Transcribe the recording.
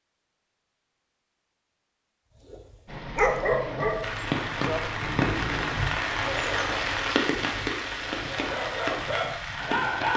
(no speech)